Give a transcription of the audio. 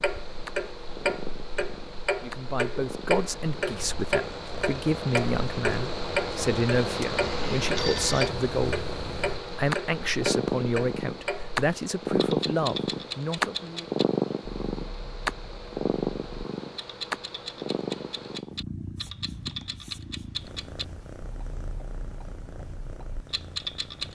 You can buy both gods and geese with them. Forgive me, young man, said Enophia, when she caught sight of the gold. I am anxious upon your account. That is a proof of love, not of...